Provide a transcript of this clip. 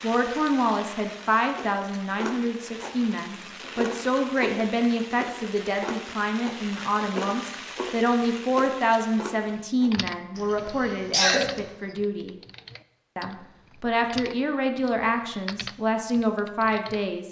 Lord Cornwallis had 5,960 men, but so great had been the effects of the deadly climate in the autumn months that only 4,017 men were reported as fit for duty. But after irregular actions lasting over 5 days,